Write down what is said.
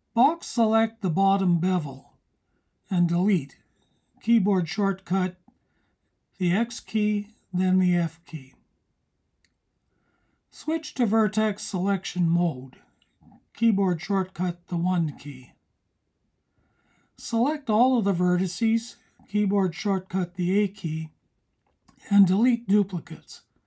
Box select the bottom bevel and delete. Keyboard shortcut, the X key, then the F key. Switch to vertex selection mode. Keyboard shortcut, the 1 key. Select all of the vertices, keyboard shortcut, the A key, and delete duplicates.